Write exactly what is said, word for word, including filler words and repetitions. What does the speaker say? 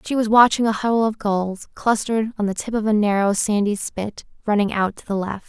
She was watching a huddle of gulls clustered on the tip of a narrow sandy spit running out to the left.